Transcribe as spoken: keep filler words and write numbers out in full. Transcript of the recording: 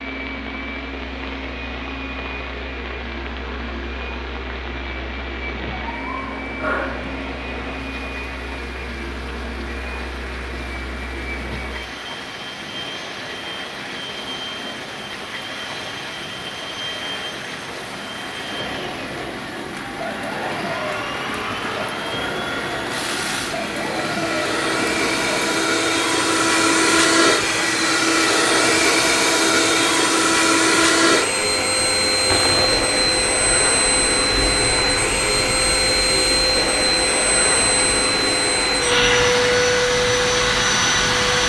(no speech)